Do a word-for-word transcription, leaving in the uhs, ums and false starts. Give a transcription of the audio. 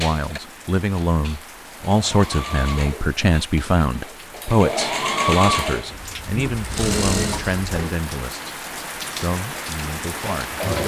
wilds, living alone. All sorts of men may perchance be found. Poets, philosophers, and even full-blown transcendentalists. So, you may go far.